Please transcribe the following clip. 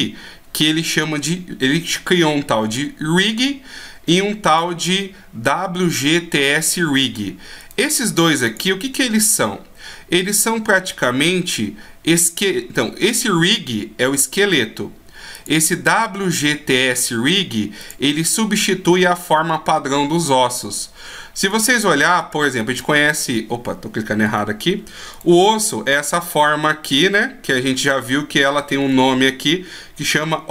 que ele chama de... Ele criou um tal de rig e um tal de WGTS rig. Esses dois aqui, o que eles são? Eles são praticamente... Então, esse rig é o esqueleto. Esse WGTS rig, ele substitui a forma padrão dos ossos. Se vocês olhar, por exemplo, a gente conhece... Opa, tô clicando errado aqui. O osso é essa forma aqui, né? Que a gente já viu que ela tem um nome aqui que chama